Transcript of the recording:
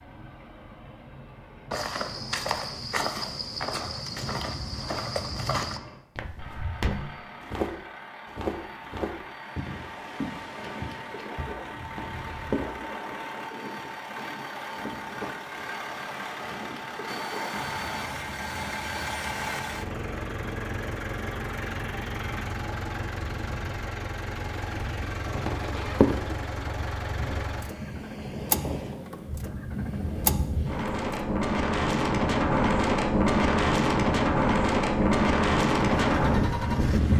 (no speech)